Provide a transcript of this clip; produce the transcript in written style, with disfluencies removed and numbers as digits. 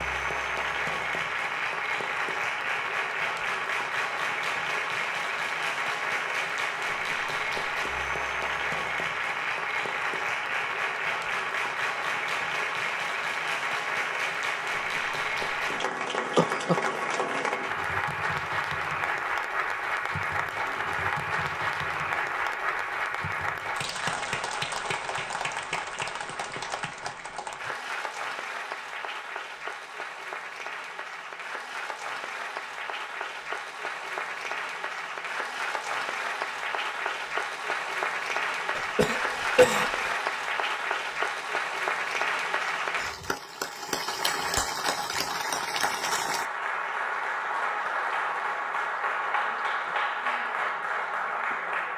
(no speech)